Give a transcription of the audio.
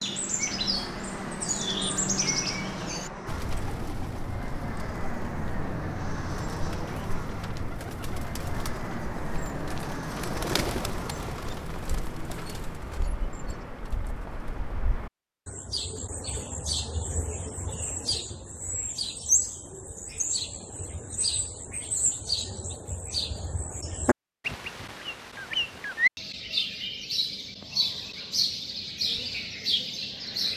(no speech)